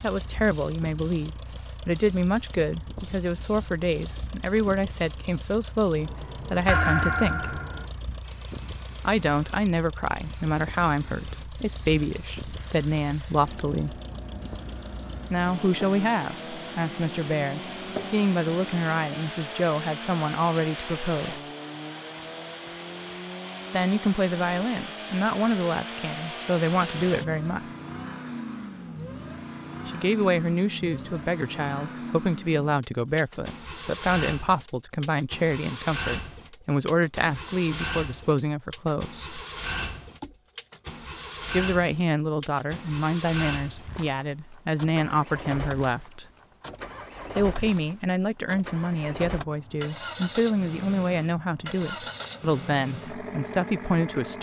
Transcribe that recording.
That was terrible, you may believe, but it did me much good, because it was sore for days, and every word I said came so slowly that I had time to think. I never cry, no matter how I'm hurt. It's babyish, said Nan, loftily. Now, who shall we have? Asked Mr. Bear, seeing by the look in her eye that Mrs. Joe had someone all ready to propose. Then you can play the violin, and not one of the lads can, though they want to do it very much. She gave away her new shoes to a beggar child, hoping to be allowed to go barefoot, but found it impossible to combine charity and comfort, and was ordered to ask leave before disposing of her clothes. Give the right hand, little daughter, and mind thy manners, he added, as Nan offered him her left. They will pay me, and I'd like to earn some money as the other boys do, and fiddling is the only way I know how to do it. Fiddles then, and Stuffy pointed to a